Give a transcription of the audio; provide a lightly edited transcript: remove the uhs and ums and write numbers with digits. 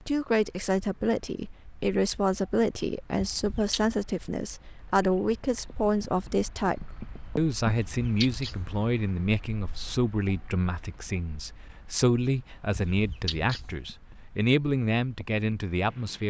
Too great excitability, irresponsibility, and supersensitiveness are the weakest points of this type. I had seen music employed in the making of soberly dramatic scenes, solely as an aid to the actors, enabling them to get into the atmosphere